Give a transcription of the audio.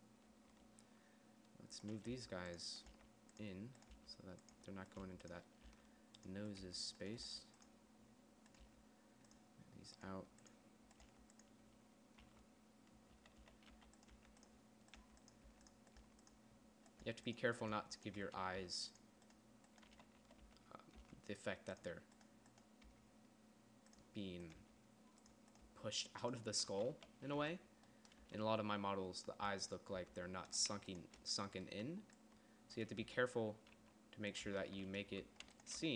Let's move these guys in so that they're not going into that noses space. Move these out. You have to be careful not to give your eyes the effect that they're being pushed out of the skull in a way. In a lot of my models, the eyes look like they're not sunken in. So you have to be careful to make sure that you make it seem